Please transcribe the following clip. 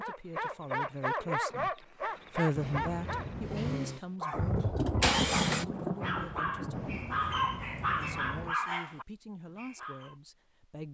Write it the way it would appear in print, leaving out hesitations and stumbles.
appear to follow it very closely. Further than that, he always comes boldly to me, unfolding the adventures to me, and Sir Morrissey, repeating her last words, begged